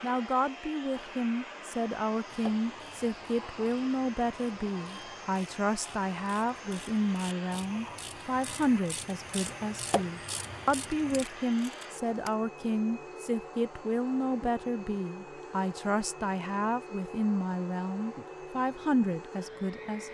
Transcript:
Now God be with him, said our King, sith it will no better be. I trust I have within my realm 500 as good as he. God be with him, said our King, sith it will no better be. I trust I have within my realm 500 as good as